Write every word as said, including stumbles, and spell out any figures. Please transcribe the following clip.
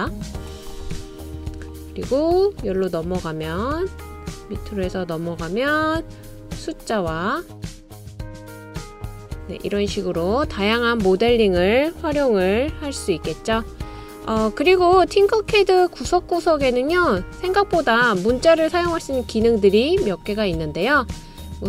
그리고 여기로 넘어가면 밑으로 해서 넘어가면 숫자와 네, 이런 식으로 다양한 모델링을 활용을 할 수 있겠죠. 어, 그리고 팅커캐드 구석구석에는요 생각보다 문자를 사용할 수 있는 기능들이 몇 개가 있는데요.